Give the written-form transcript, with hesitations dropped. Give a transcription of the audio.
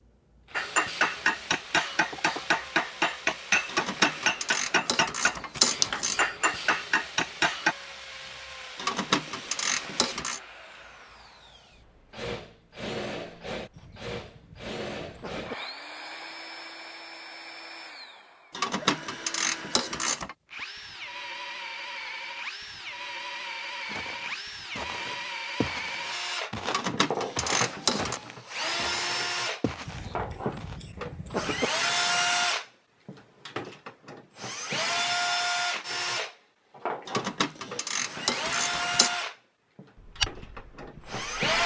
(no speech)